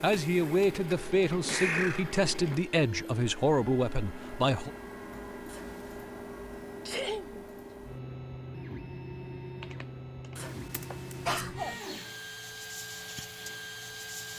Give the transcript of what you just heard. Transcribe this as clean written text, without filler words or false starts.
As he awaited the fatal signal, he tested the edge of his horrible weapon by